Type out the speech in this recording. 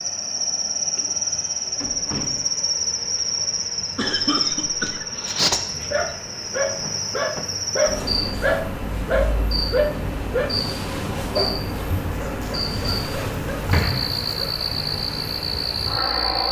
(no speech)